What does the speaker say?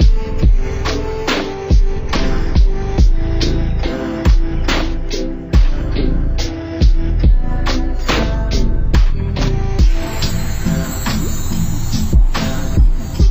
(no speech)